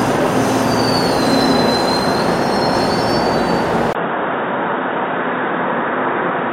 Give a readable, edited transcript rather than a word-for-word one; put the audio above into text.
(no speech)